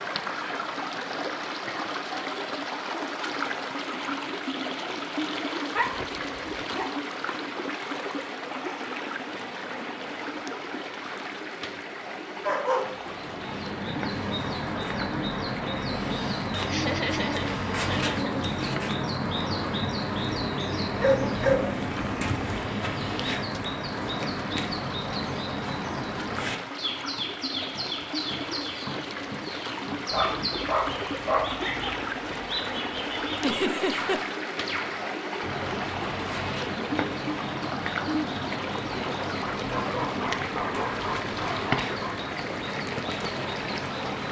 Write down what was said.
(no speech)